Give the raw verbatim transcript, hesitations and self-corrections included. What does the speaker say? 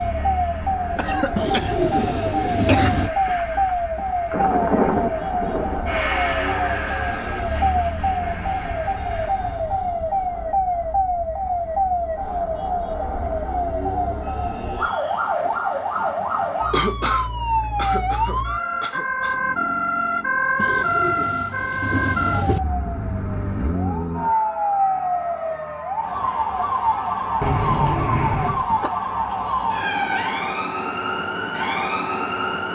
(no speech)